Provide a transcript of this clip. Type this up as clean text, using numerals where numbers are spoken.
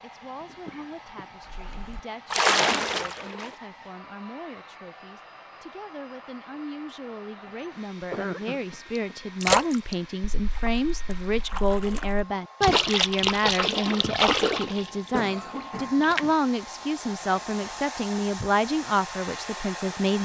Its walls were hung with tapestry and bedecked with mottled and multiform armorial trophies, together with an unusually great number of very spirited modern paintings in frames of rich golden arabesques. A much easier matter for him to execute his designs, he did not long excuse himself from accepting the obliging offer which the princess made him.